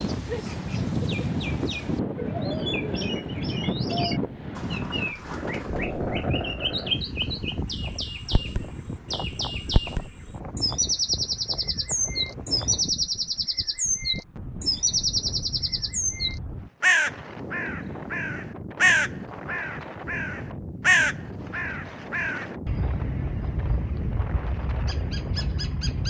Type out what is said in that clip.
(no speech)